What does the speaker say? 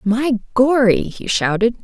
"My gory!" he shouted.